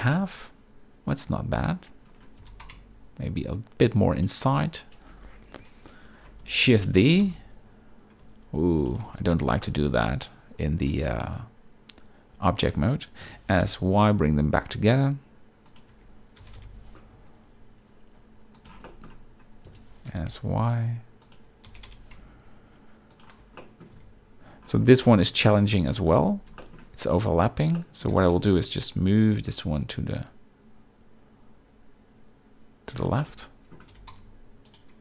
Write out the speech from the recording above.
half. That's not bad. Maybe a bit more inside. Shift D. Ooh, I don't like to do that in the object mode. As Y, bring them back together. As Y. So this one is challenging as well. It's overlapping. So what I will do is just move this one to the left.